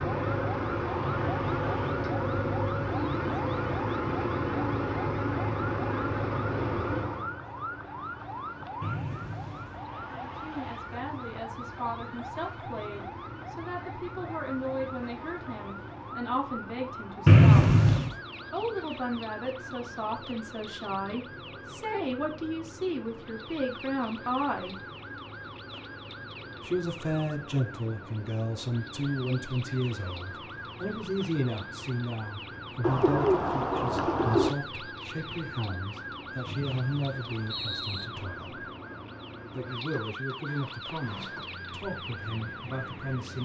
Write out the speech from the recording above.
Father himself played, so that the people were annoyed when they heard him, and often begged him to stop. "Oh, little Bun Rabbit, so soft and so shy, say, what do you see with your big round eye?" She was a fair, gentle-looking girl, some 22 years old, and it was easy enough to see now, from her delicate features and soft, shapely hands, that she had never been accustomed to talk. But you will, if you were good enough to promise, talk with him about the promising